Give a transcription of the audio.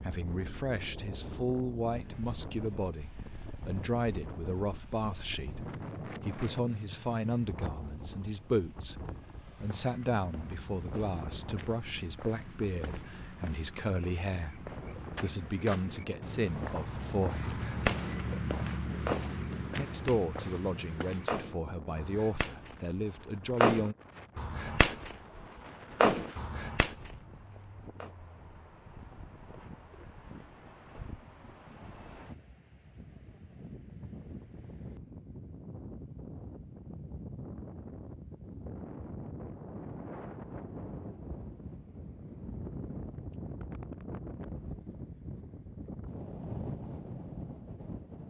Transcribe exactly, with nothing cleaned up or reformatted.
having refreshed his full white muscular body and dried it with a rough bath sheet, he put on his fine undergarments and his boots and sat down before the glass to brush his black beard and his curly hair that had begun to get thin above the forehead. Next door to the lodging rented for her by the author, there lived a jolly young...